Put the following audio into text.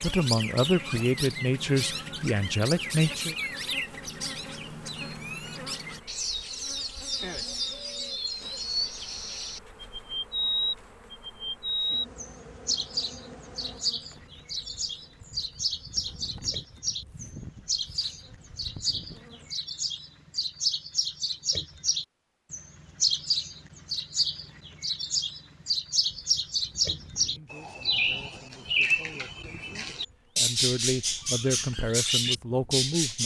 but among other created natures, the angelic nature. Thirdly, of their comparison with local movement.